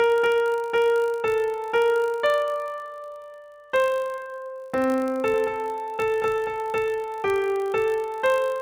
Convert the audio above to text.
(no speech)